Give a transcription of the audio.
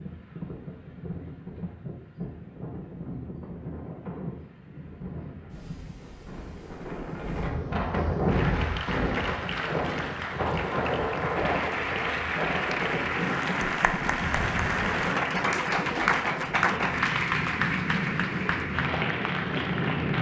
(no speech)